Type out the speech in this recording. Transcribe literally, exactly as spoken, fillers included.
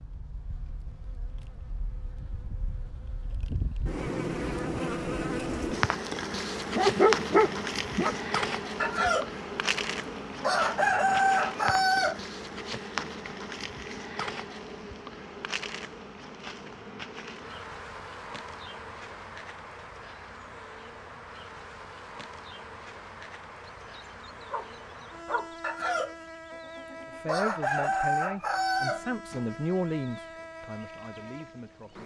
Affairs of Montpellier and Samson of New Orleans. I must either leave them a trotting